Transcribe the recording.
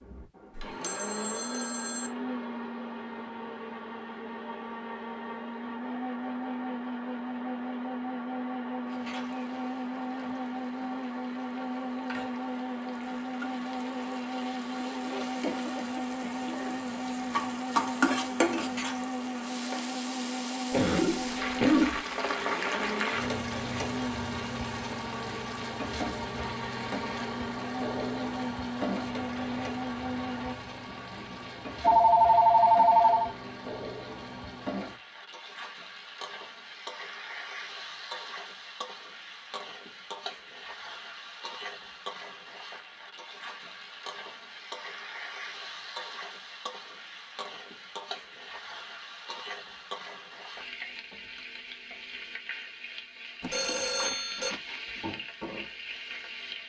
(no speech)